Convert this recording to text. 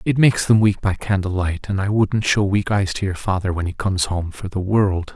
It makes them weak by candlelight, and I wouldn't show weak eyes to your father when he comes home for the world.